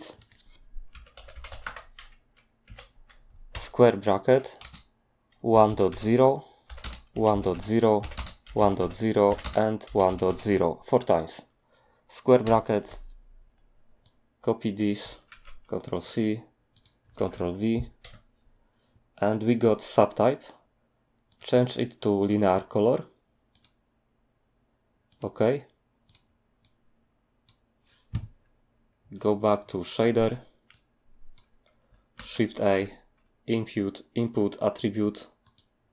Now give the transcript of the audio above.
square bracket 1.0, 1.0, 1.0 and 1.0 4 times. Square bracket, copy this, Ctrl C, Ctrl V, and we got subtype. Change it to linear color. OK. Go back to shader, Shift A, input attribute,